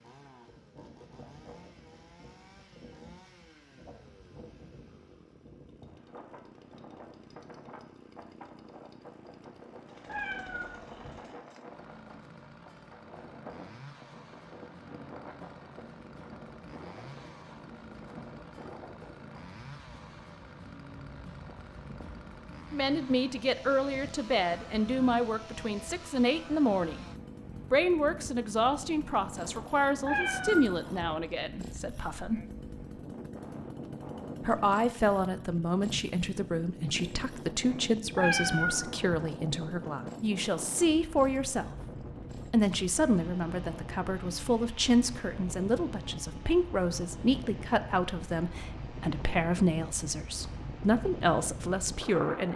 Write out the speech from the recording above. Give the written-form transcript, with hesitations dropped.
Recommended me to get earlier to bed and do my work between 6 and 8 in the morning. Brain work's an exhausting process, requires a little stimulant now and again, said Puffin. Her eye fell on it the moment she entered the room, and she tucked the 2 chintz roses more securely into her glove. You shall see for yourself. And then she suddenly remembered that the cupboard was full of chintz curtains and little bunches of pink roses neatly cut out of them, and a pair of nail scissors. Nothing else of less pure and